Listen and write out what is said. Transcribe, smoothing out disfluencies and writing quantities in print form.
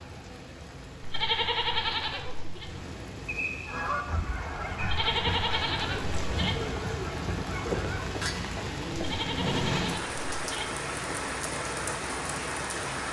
(no speech)